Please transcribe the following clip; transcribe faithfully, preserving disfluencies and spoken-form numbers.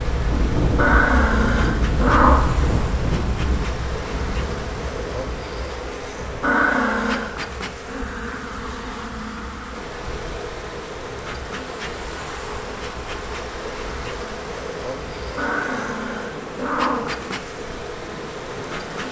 (no speech)